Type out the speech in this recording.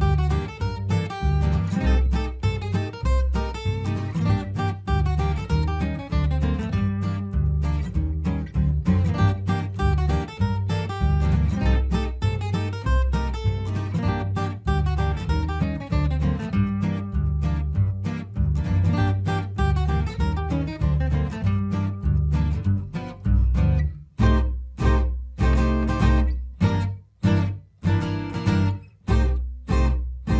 (no speech)